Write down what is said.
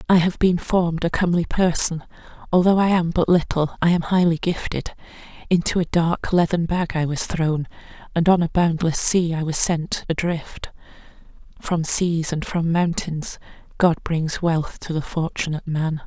I have been formed a comely person. Although I am but little, I am highly gifted. Into a dark leathern bag I was thrown, and on a boundless sea I was sent adrift. From seas and from mountains, God brings wealth to the fortunate man.